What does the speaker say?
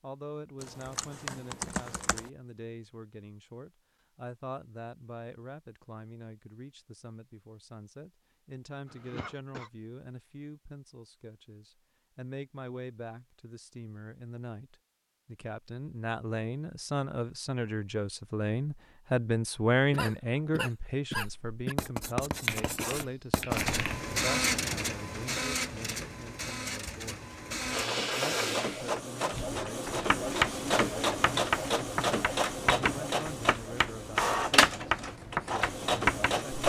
Although it was now 20 minutes past 3 and the days were getting short, I thought that by rapid climbing I could reach the summit before sunset, in time to get a general view and a few pencil sketches, and make my way back to the steamer in the night. The captain, Nat Lane, son of Senator Joseph Lane, had been swearing in anger and impatience for being compelled to make so late a start,